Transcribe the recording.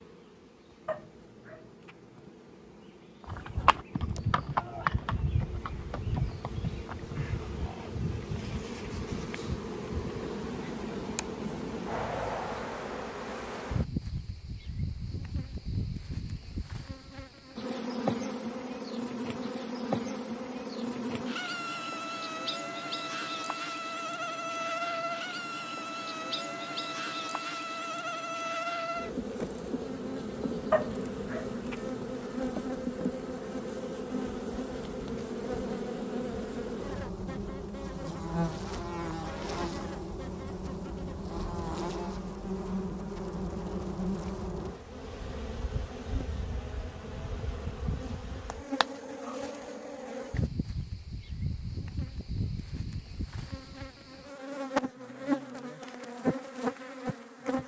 (no speech)